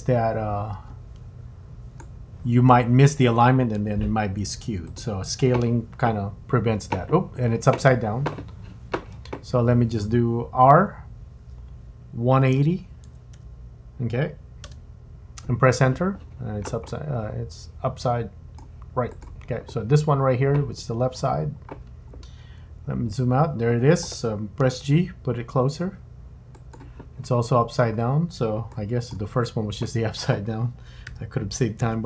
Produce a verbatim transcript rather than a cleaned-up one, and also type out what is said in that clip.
that uh, you might miss the alignment and then it might be skewed. So scaling kind of prevents that. Oh, and it's upside down. So let me just do R one eighty. Okay, and press enter, and it's upside. Uh, it's upside right. Okay, so this one right here, which is the left side. Let me zoom out. There it is. So press G, put it closer. It's also upside down. So I guess the first one was just the upside down. I could have saved time.